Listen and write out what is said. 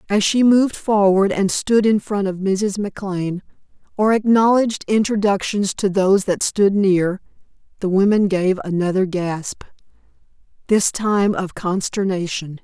As she moved forward and stood in front of Mrs. McLean, or acknowledged introductions to those that stood near, the women gave another gasp, this time of consternation.